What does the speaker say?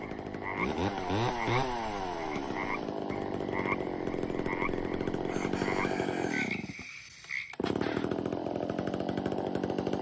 (no speech)